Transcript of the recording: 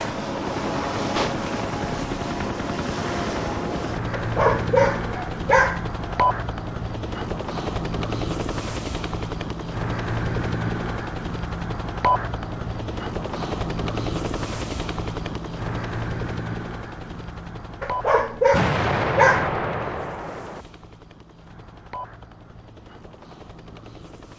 (no speech)